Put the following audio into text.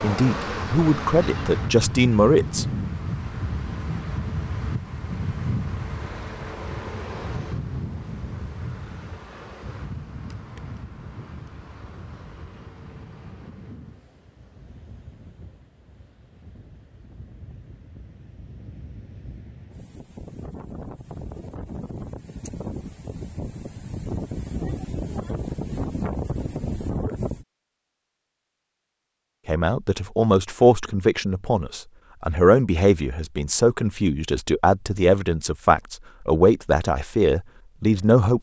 Indeed, who would credit that Justine Moritz, came out that have almost forced conviction upon us, and her own behaviour has been so confused as to add to the evidence of facts a weight that, I fear, leaves no hope